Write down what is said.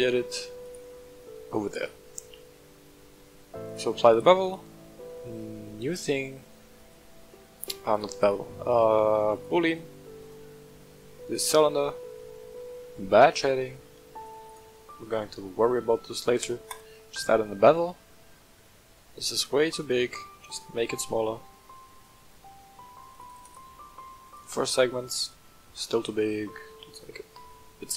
get it over there. So apply the bevel, new thing, not bevel, boolean, this cylinder, batch heading. We're going to worry about this later. Just add in the bevel. This is way too big, just make it smaller. First segments, still too big, let's make it a bit